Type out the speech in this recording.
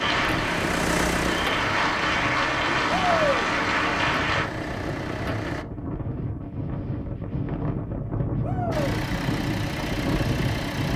(no speech)